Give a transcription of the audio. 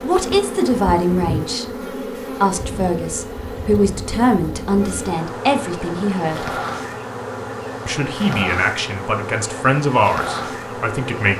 What is the dividing range? Asked Fergus, who was determined to understand everything he heard. Should he be in action but against friends of ours, I think it makes